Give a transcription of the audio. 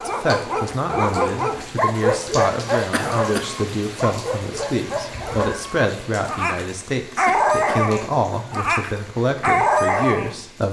theft was not limited to the mere spot of ground on which the dew fell from its leaves, but it spread throughout the United States. It kindled all which had been collected for years of